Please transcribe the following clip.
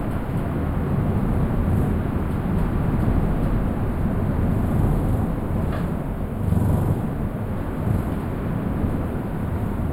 (no speech)